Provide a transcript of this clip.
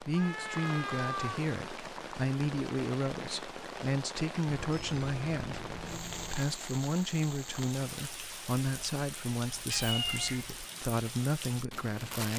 Being extremely glad to hear it, I immediately arose, and taking a torch in my hand, passed from one chamber to another on that side from whence the sound proceeded, thought of nothing but gratifying